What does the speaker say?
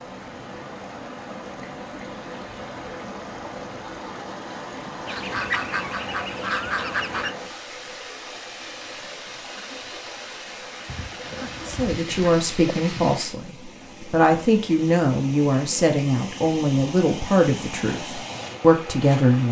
Say that you are speaking falsely, but I think you know you are setting out only a little part of the truth. Work together in